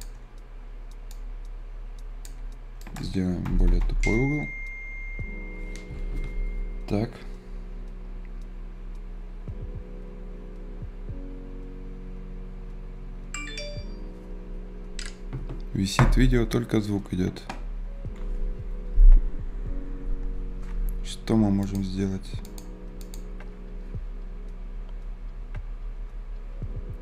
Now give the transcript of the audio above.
Сделаем более тупой угол. Так. Висит видео, только звук идет. Что мы можем сделать?